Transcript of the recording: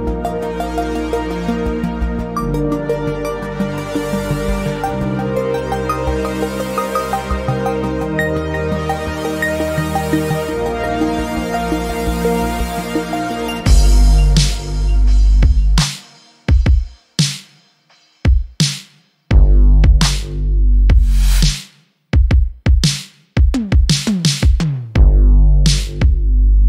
(no speech)